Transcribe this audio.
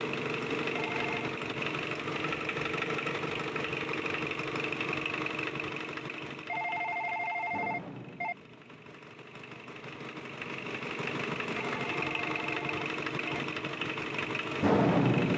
(no speech)